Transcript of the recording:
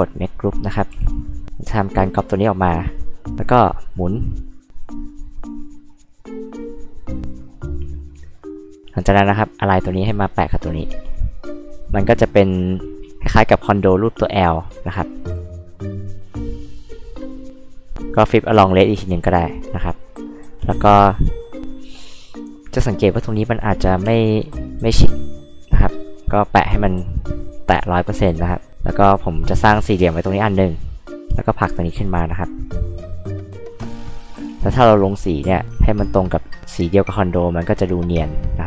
กด make group นะครับทำการก๊อปตัวนี้ออกมาแล้วก็หมุนหลังจากนั้นนะครับอะไรตัวนี้ให้มาแปะกับตัวนี้มันก็จะเป็นคล้ายๆกับคอนโดรูปตัว L นะครับก็ฟลิปalong red อีกทีหนึ่งก็ได้นะครับแล้วก็จะสังเกตว่าตรงนี้มันอาจจะไม่ชิดนะครับก็แปะให้มันแตะ 100% นะครับแล้วก็ผมจะสร้างสี่เหลี่ยมไว้ตรงนี้อันหนึ่งแล้วก็ผลักตัวนี้ขึ้นมานะครับแล้วถ้าเราลงสีเนี่ยให้มันตรงกับสีเดียวกับคอนโดมันก็จะดูเนียนนะครับ